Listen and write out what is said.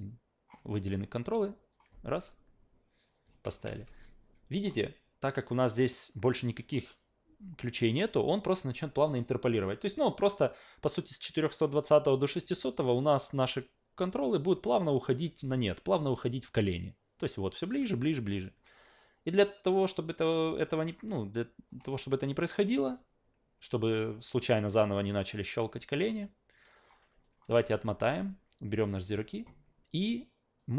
выделены контролы. Раз. Поставили. Видите, так как у нас здесь больше никаких ключей нету, он просто начнет плавно интерполировать. То есть, ну, просто, по сути, с 420 до 600 у нас наши контролы будут плавно уходить на нет, плавно уходить в колени. То есть, вот, все ближе, ближе, ближе. И для того, чтобы это не происходило, чтобы случайно заново не начали щелкать колени, давайте отмотаем, уберем наш Zero Key и